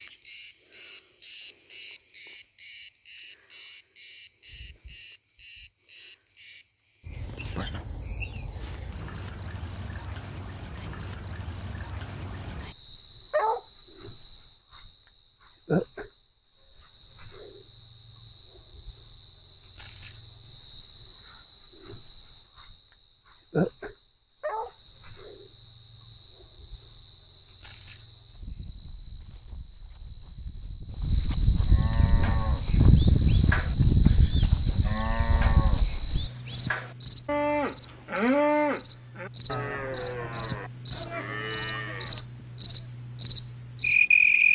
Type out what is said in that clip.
(no speech)